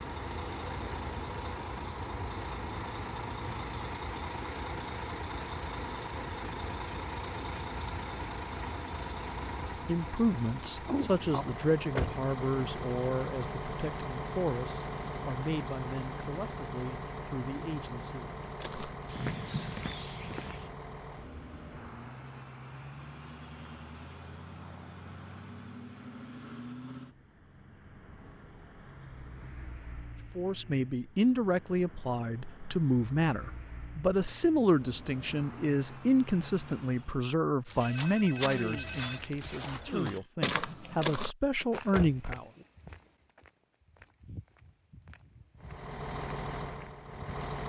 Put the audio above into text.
Improvements such as the dredging of harbors or as the protecting of forests are made by men collectively through the agency. Force may be indirectly applied to move matter, but a similar distinction is inconsistently preserved by many writers in the case of material things have a special earning power.